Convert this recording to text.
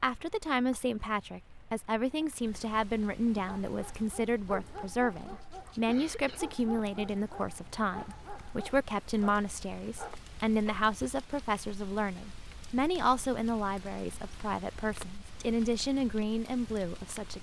After the time of St. Patrick, as everything seems to have been written down that was considered worth preserving, manuscripts accumulated in the course of time, which were kept in monasteries and in the houses of professors of learning, many also in the libraries of private persons, in addition a green and blue of such